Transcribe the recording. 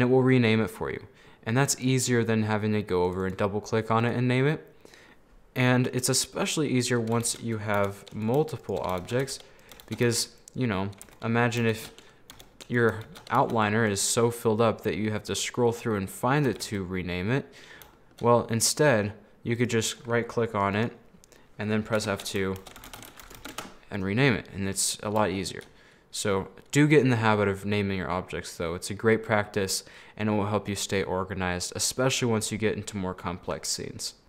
It will rename it for you. And that's easier than having to go over and double click on it and name it. And it's especially easier once you have multiple objects because, you know, imagine if your outliner is so filled up that you have to scroll through and find it to rename it. Well, instead, you could just right click on it and then press F2 and rename it, and it's a lot easier. So do get in the habit of naming your objects though. It's a great practice and it will help you stay organized, especially once you get into more complex scenes.